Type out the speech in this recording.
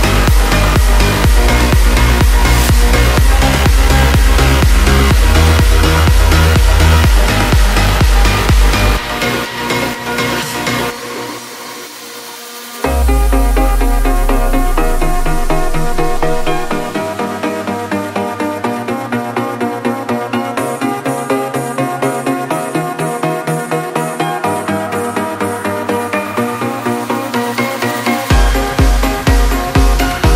(no speech)